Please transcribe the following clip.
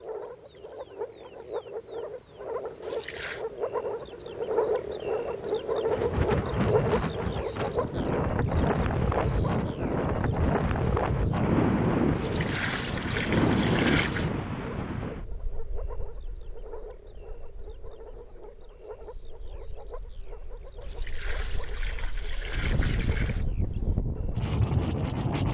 (no speech)